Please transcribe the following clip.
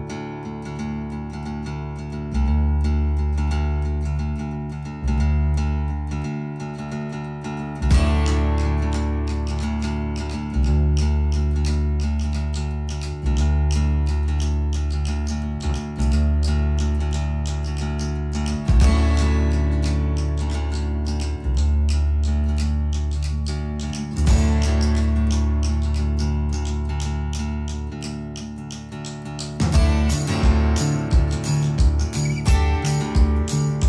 (no speech)